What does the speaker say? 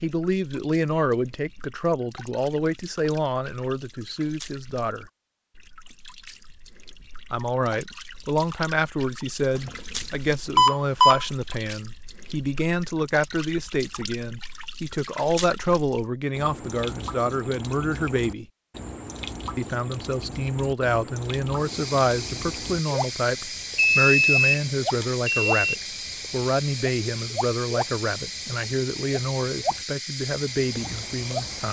He believed that Leonora would take the trouble to go all the way to Ceylon in order to soothe his daughter. "I'm all right." A long time afterwards he said, "I guess it was only a flash in the pan." He began to look after the estates again. He took all that trouble over getting off the gardener's daughter who had murdered her baby. He found himself steamrolled out, and Leonora survives, a perfectly normal type, married to a man who is rather like a rabbit. For Rodney Bayham is rather like a rabbit, and I hear that Leonora is expected to have a baby in 3 months' time.